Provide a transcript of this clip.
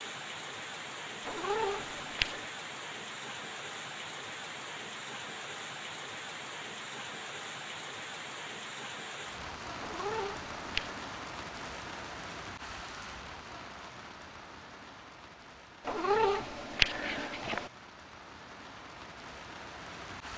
(no speech)